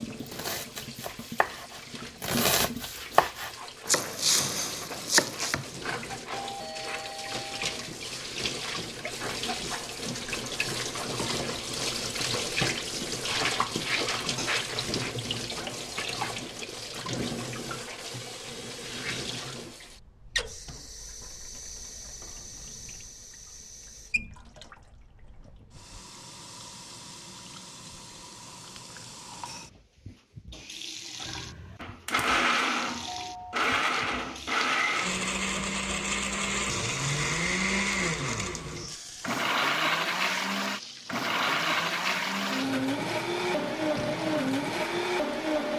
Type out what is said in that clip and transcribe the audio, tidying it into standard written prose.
(no speech)